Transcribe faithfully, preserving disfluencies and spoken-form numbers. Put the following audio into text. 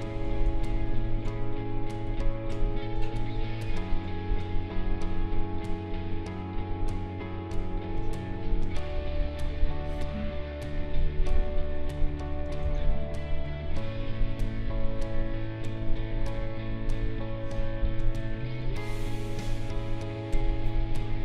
(no speech)